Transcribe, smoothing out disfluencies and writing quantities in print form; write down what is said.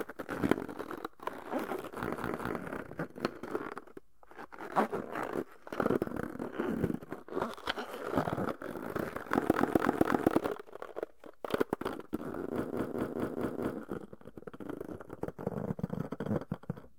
(no speech)